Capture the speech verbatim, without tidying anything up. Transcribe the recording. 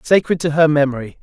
sacred to her memory.